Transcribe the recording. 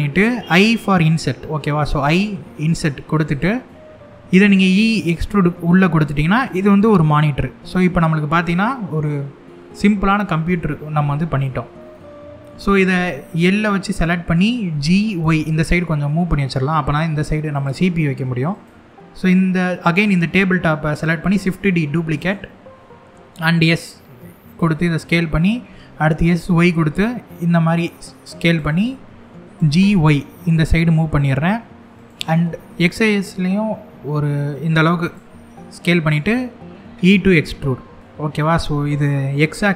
பண்ணிவிட்டு I for insert ஓகேவா. So I insert கொடுத்துட்டு இதை நீங்கள் எக்ஸ்ட்ரூட் உள்ளே கொடுத்துட்டிங்கன்னா இது வந்து ஒரு மானிட்டர். ஸோ இப்போ நம்மளுக்கு பார்த்தீங்கன்னா ஒரு சிம்பிளான கம்ப்யூட்டர் நம்ம வந்து பண்ணிட்டோம். ஸோ இதை எல்லை வச்சு செலக்ட் பண்ணி GY இந்த சைடு கொஞ்சம் மூவ் பண்ணி வச்சிடலாம். அப்போனா இந்த சைடு நம்ம CPU வைக்க முடியும். ஸோ இந்த டேபிள் டாப்பை செலக்ட் பண்ணி Shift-D டூப்ளிகேட் அண்ட் எஸ் கொடுத்து இதை ஸ்கேல் பண்ணி அடுத்து SY கொடுத்து இந்த மாதிரி ஸ்கேல் பண்ணி GY இந்த சைடு மூவ் பண்ணிடுறேன். அண்ட் XISலேயும் ஒரு இந்த அளவுக்கு ஸ்கேல் பண்ணிவிட்டு E to எக்ஸ்ட்ரூட் ஓகேவா. ஸோ இது X